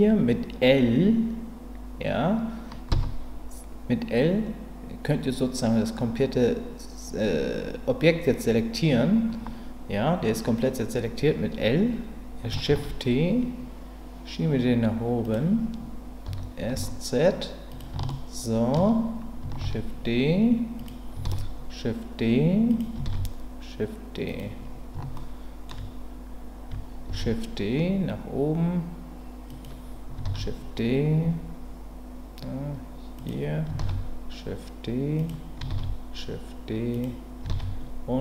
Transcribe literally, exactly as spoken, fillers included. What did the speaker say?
Hier mit L, ja, mit L könnt ihr sozusagen das komplette äh, Objekt jetzt selektieren. Ja, der ist komplett jetzt selektiert mit L. Shift T, schieben wir den nach oben. S Z, so, Shift D, Shift D, Shift D, Shift D nach oben, Shift D, ja, hier, Shift D, Shift D